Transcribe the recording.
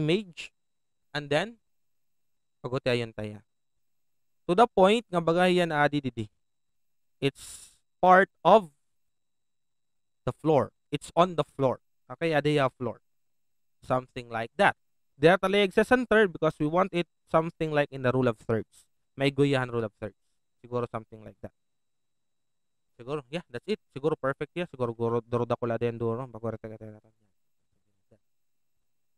image and then pagutayan taya. To the point nga bagayan adi didi. It's part of the floor. It's on the floor. Okay, adi floor. Something like that. Data talayag sa center because we want it something like in the rule of thirds. May guyahan rule of thirds. Siguro something like that. Siguro, yeah, that's it. Siguro perfect ya. Siguro duro da kula din duro.